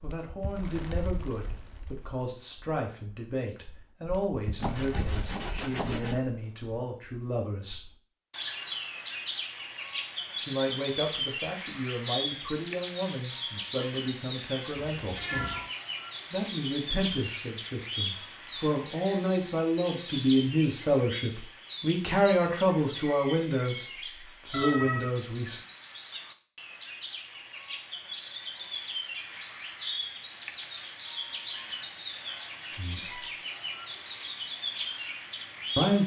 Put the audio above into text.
For that horn did never good, but caused strife and debate, and always in her days she had been an enemy to all true lovers. She might wake up to the fact that you're a mighty pretty young woman and suddenly become temperamental. That me repenteth, said Tristram, for of all knights I love to be in his fellowship. We carry our troubles to our windows. Through windows we Jeez.